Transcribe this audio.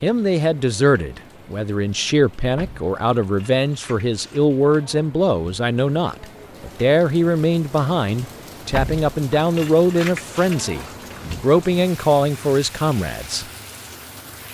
Him they had deserted, whether in sheer panic or out of revenge for his ill words and blows, I know not. But there he remained behind, tapping up and down the road in a frenzy, groping and calling for his comrades.